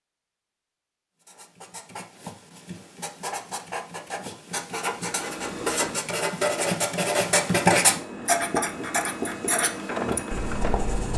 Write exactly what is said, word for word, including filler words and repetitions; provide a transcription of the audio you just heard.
(no speech)